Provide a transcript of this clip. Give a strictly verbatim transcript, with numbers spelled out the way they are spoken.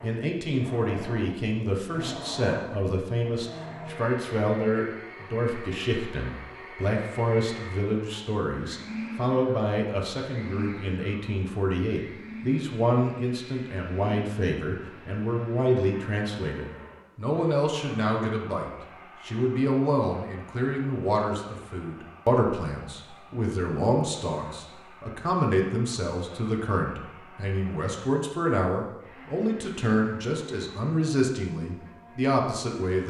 In eighteen forty-three came the first set of the famous Schwarzwälder Dorfgeschichten, Black Forest village stories, followed by a second group in eighteen forty-eight. These won instant and wide favor and were widely translated. No one else should now get a bite. She would be alone in clearing the waters of food. Water plants, with their long stalks, accommodate themselves to the current, hanging westwards for an hour, only to turn just as unresistingly the opposite way